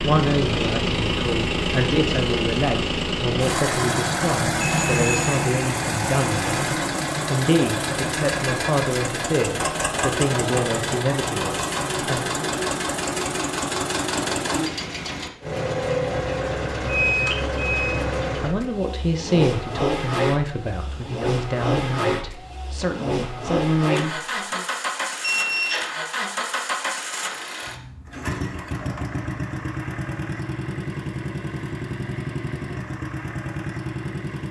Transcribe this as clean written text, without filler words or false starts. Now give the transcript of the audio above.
One area called Aldito Lake, or more properly described, but there was hardly anything done there. Indeed, except my father interfered, the thing was almost inevitable. I wonder what he is seeing to talk to his wife about when he comes down at night. Certainly, said Marie.